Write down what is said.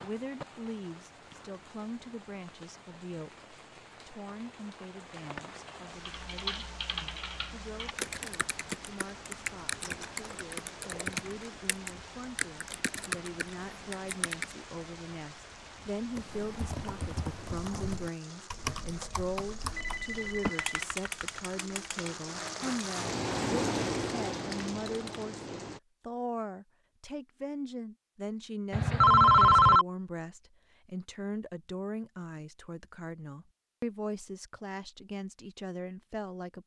Withered leaves still clung to the branches of the oak. Torn and faded banners of the departed king. He drove a church to mark the spot where the two years lay rooted in their cornfield, so that he would not drive Nancy over the nest. Then he filled his pockets with crumbs and brains, and strolled to the river to set the cardinal's table. Conrad lifted his head and muttered hoarsely, "Thor, take vengeance!" Then she nestled them against her warm breast, and turned adoring eyes toward the cardinal. Voices clashed against each other and fell like a